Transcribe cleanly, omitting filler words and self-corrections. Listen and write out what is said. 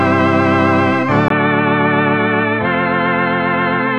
(no speech)